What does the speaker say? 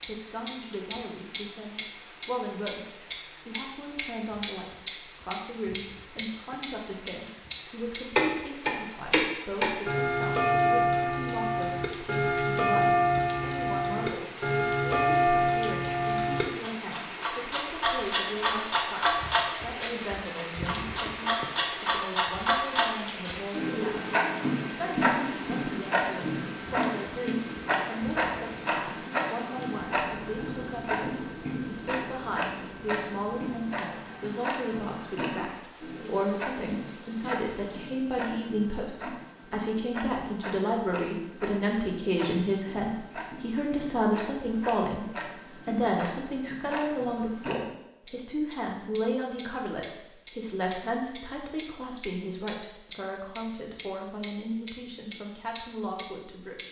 It has gone into the gallery. He said, "Well and good." He happily turned on the lights, crossed the room, and plunged up the stair. He was completely satisfied, both with himself and with Captain Wampus and the lights. Everyone marvels at his courage, perseverance, in keeping your head. It takes the place of your last sight. "That old gentleman, Jim," said he, "is the most wonderful man in the whole land. He's got a sort of stuffy attitude, whatever it is, and noticed that the cats, one by one, as they took up wings, the space behind grew smaller and smaller. There's also a box with a rat, or something, inside it that came by the evening post." As he came back into the library with an empty cage in his hand, he heard the sound of something falling, and then of something scuttling along the floor. His two hands lay on the coverlets, his left hand tightly clasping his right. The car accounted for by an invitation from Captain Lockwood to bridge.